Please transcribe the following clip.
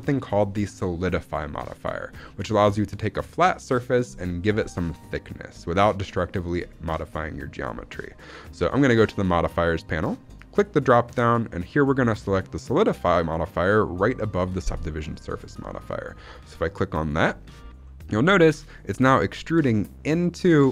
something called the solidify modifier, which allows you to take a flat surface and give it some thickness without destructively modifying your geometry. So I'm going to go to the modifiers panel, click the drop down, and here we're going to select the solidify modifier right above the subdivision surface modifier. So if I click on that, you'll notice it's now extruding into